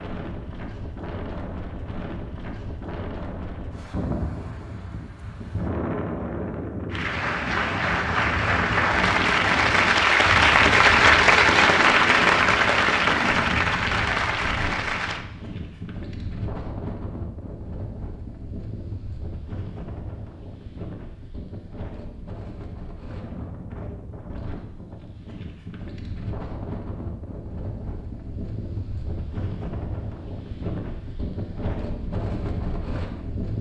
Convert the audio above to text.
(no speech)